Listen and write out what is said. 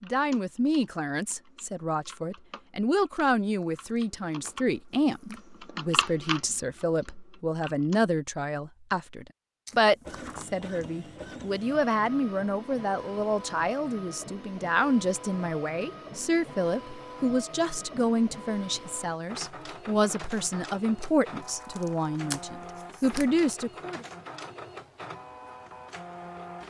"Dine with me, Clarence," said Rochfort, "and we'll crown you with 3 times 3. And," whispered he to Sir Philip, "we'll have another trial after dinner." "But," said Hervey, "would you have had me run over that little child who was stooping down just in my way?" Sir Philip, who was just going to furnish his cellars, was a person of importance to the wine merchant, who produced a quart.